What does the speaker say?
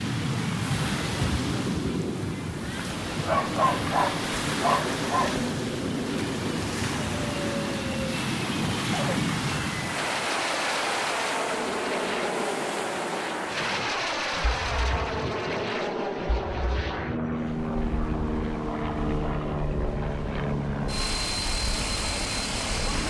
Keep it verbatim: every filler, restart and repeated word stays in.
(no speech)